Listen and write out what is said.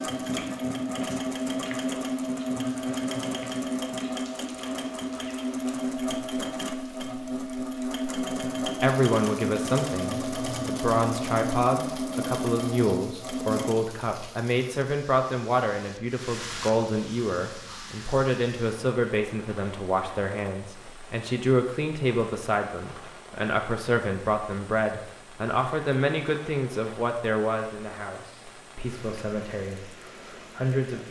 Everyone will give us something. A bronze tripod, a couple of mules, or a gold cup. A maidservant brought them water in a beautiful golden ewer and poured it into a silver basin for them to wash their hands. And she drew a clean table beside them. An upper servant brought them bread and offered them many good things of what there was in the house. Peaceful cemetery. Hundreds of